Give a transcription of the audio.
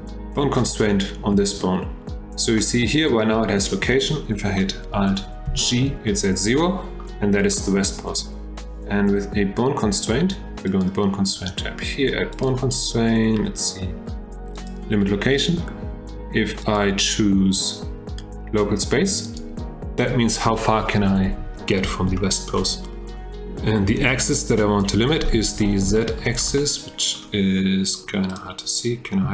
bone constraint on this bone. So you see here by now it has location. If I hit Alt G, it's at 0, and that is the rest pose. And with a bone constraint, we go in the bone constraint tab here at bone constraint, let's see, limit location. If I choose local space, that means how far can I get from the rest pose. And the axis that I want to limit is the Z axis, which is kind of hard to see.